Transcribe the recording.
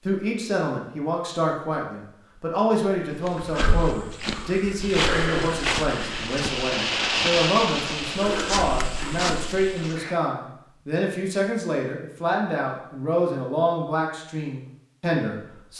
Through each settlement, he walked Stark quietly, but always ready to throw himself forward, dig his heels into the horse's legs, and race away. There were moments when the smoke paused and mounted straight into the sky. Then, a few seconds later, it flattened out and rose in a long black stream, tender,